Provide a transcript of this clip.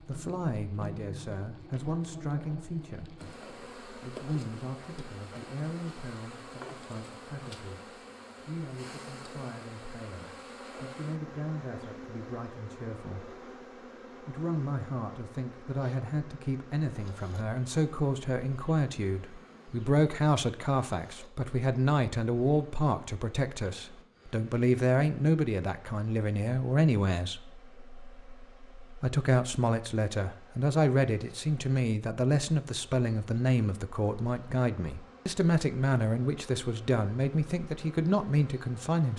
The fly, my dear sir, has one striking feature. Its wings are typical of the aerial appearance of the type of predator. We are a different quiet and pale, but she made it down better to be bright and cheerful. It wrung my heart to think that I had had to keep anything from her, and so caused her inquietude. We broke house at Carfax, but we had night and a walled park to protect us. Don't believe there ain't nobody of that kind living here, or anywheres. I took out Smollett's letter, and as I read it, it seemed to me that the lesson of the spelling of the name of the court might guide me. The systematic manner in which this was done made me think that he could not mean to confine himself